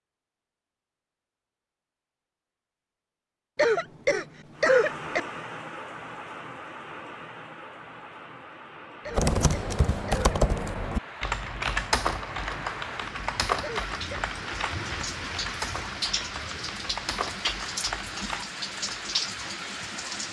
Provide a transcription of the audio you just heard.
(no speech)